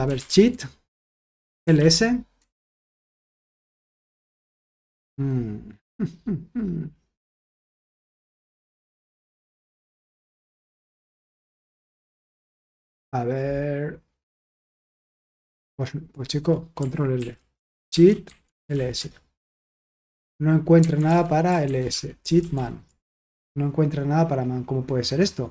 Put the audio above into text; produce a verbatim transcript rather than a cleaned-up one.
A ver, cheat. L S. Mm. A ver. Pues, pues chico, control L. Cheat L S. No encuentra nada para L S. Cheat man. No encuentra nada para man. ¿Cómo puede ser esto?